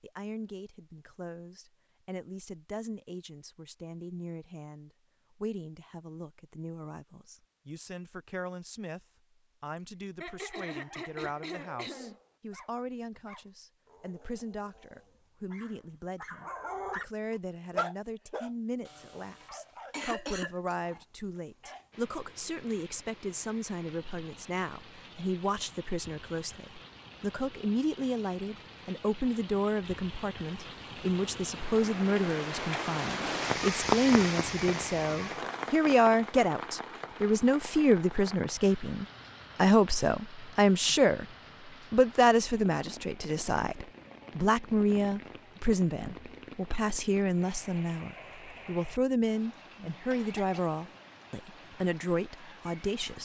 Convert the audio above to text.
The iron gate had been closed, and at least a dozen agents were standing near at hand, waiting to have a look at the new arrivals. "You send for Caroline Smith. I'm to do the persuading to get her out of the house." He was already unconscious, and the prison doctor, who immediately bled him, declared that had another 10 minutes elapsed, help would have arrived too late. Lecoq certainly expected some sign of repugnance now, and he watched the prisoner closely. Lecoq immediately alighted and opened the door of the compartment in which the supposed murderer was confined, exclaiming as he did so, "Here we are, get out." There was no fear of the prisoner escaping. "I hope so, I am sure, but that is for the magistrate to decide. Black Maria, the prison van, will pass here in less than an hour. We will throw them in and hurry the driver off." An adroit, audacious